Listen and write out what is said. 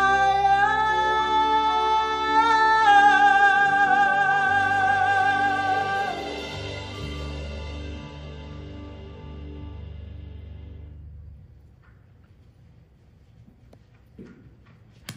(no speech)